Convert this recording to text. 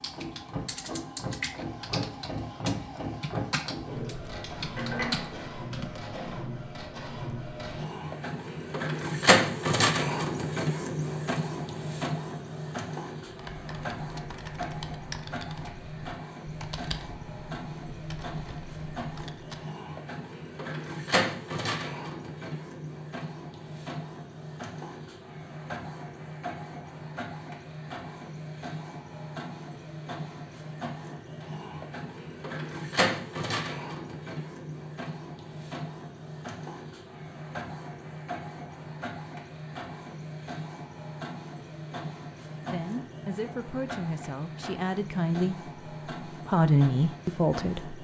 Then, as if reproaching herself, she added kindly, "Pardon me," he faltered.